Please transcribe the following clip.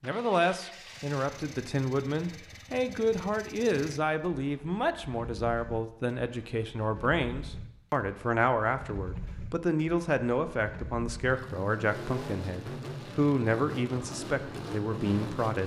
Nevertheless, interrupted the Tin Woodman, a good heart is, I believe, much more desirable than education or brains. Started for an hour afterward, but the needles had no effect upon the Scarecrow or Jack Pumpkinhead, who never even suspected they were being prodded.